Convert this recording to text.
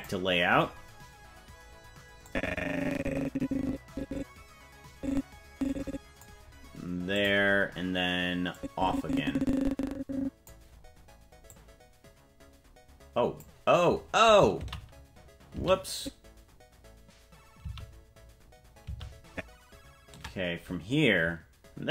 to layout. There, and then off again. Oh, oh, oh! Whoops. Okay, from here...